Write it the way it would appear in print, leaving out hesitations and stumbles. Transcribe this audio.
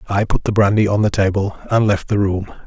I put the brandy on the table and left the room,